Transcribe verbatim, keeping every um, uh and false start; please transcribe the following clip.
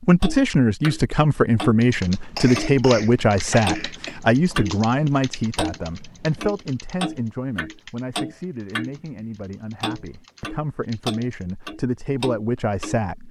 When petitioners used to come for information to the table at which I sat, I used to grind my teeth at them and felt intense enjoyment when I succeeded in making anybody unhappy. Come for information to the table at which I sat,